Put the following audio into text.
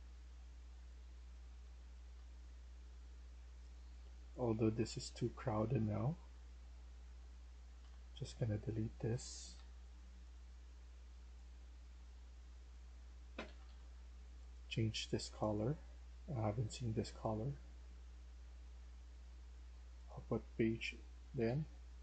Although this is too crowded now. Just gonna delete this. Change this color. I haven't seen this color. I'll put page then.